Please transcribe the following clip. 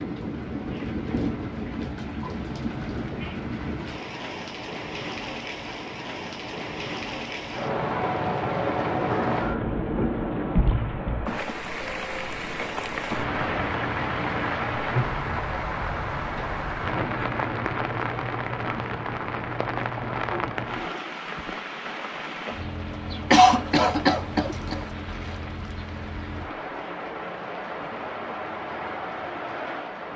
(no speech)